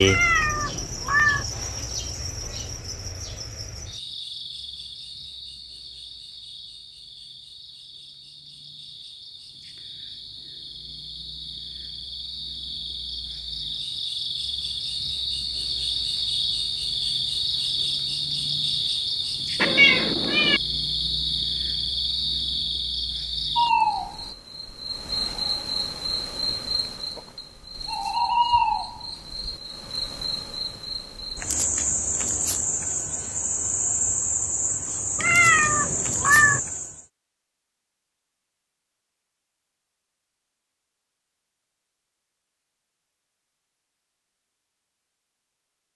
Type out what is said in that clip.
(no speech)